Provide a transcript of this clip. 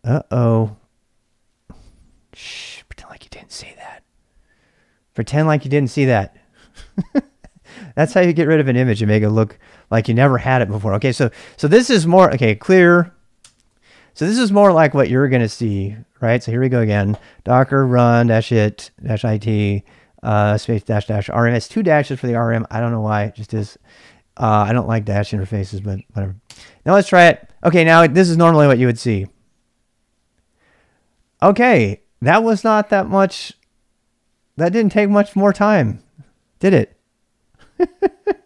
Uh-oh. Shh, pretend like you didn't see that. Pretend like you didn't see that. That's how you get rid of an image and make it look like you never had it before. Okay, so this is more, okay, clear. So this is more like what you're going to see, right? So here we go again. Docker run -it -it space -rm. It's 2 dashes for the rm. I don't know why. It just is. I don't like dash interfaces, but whatever. Now let's try it. Okay, now this is normally what you would see. Okay, that was not that much. That didn't take much more time, did it?